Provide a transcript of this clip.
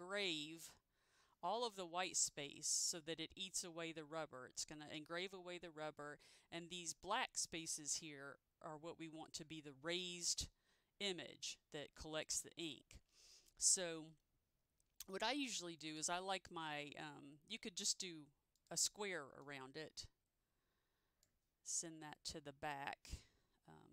engrave all of the white space so that it eats away the rubber. It's going to engrave away the rubber, and these black spaces here are what we want to be the raised image that collects the ink. So what I usually do is I like my, you could just do a square around it, send that to the back.